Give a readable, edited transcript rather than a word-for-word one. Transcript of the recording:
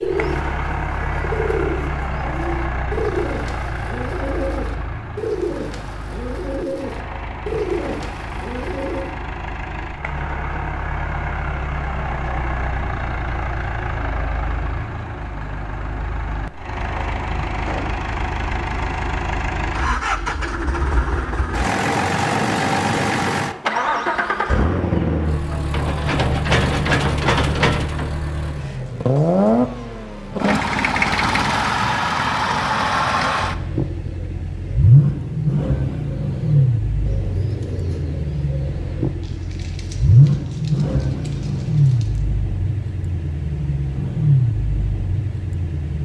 (no speech)